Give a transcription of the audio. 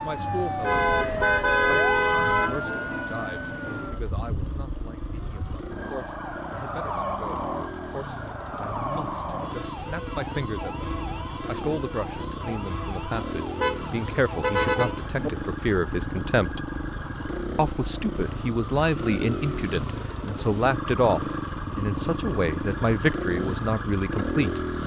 My schoolfellows were merciless jibes because I was not like any of them. Of course, I had better not go. Of course, I must just snap my fingers at them. I stole the brushes to clean them from the passage, being careful he should not detect it for fear of his contempt. Off was stupid, he was lively and impudent, and so laughed it off, and in such a way that my victory was not really complete.